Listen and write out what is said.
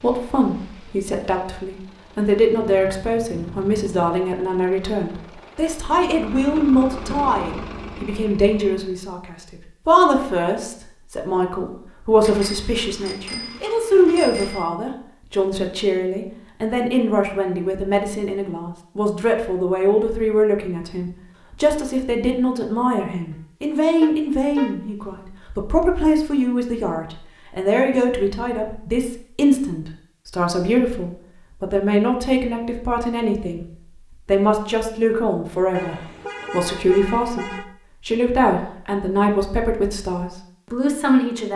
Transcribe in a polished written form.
"What fun," he said doubtfully, and they did not dare expose him when Mrs. Darling and Nana returned. "This time it will not tie." He became dangerously sarcastic. "Father first," said Michael, who was of a suspicious nature. "It'll soon be over, Father," John said cheerily, and then in rushed Wendy with the medicine in a glass. It was dreadful the way all the three were looking at him, just as if they did not admire him. In vain, he cried. "The proper place for you is the yard, and there you go to be tied up this instant. Stars are beautiful, but they may not take an active part in anything. They must just look on forever." Was securely fastened. She looked out, and the night was peppered with stars. Blue summoned each of them.